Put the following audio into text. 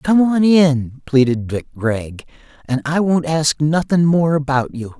"Come on in," pleaded Greg, "and I won't ask nothing more about you."